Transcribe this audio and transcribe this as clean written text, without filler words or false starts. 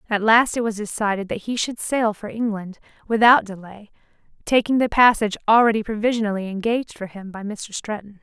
At last it was decided that he should sail for England without delay, taking the passage already provisionally engaged for him by Mr. Stretton.